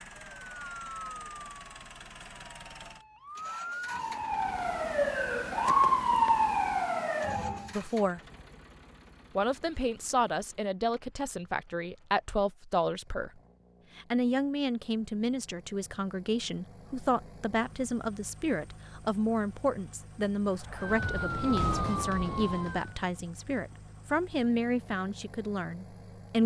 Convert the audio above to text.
Before. One of them paints sawdust in a delicatessen factory at $12 per. And a young man came to minister to his congregation, who thought the baptism of the Spirit of more importance than the most correct of opinions concerning even the baptizing Spirit. From him Mary found she could learn,